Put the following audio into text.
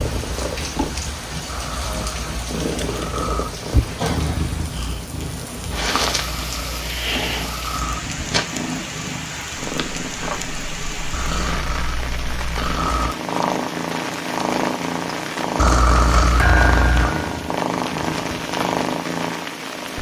(no speech)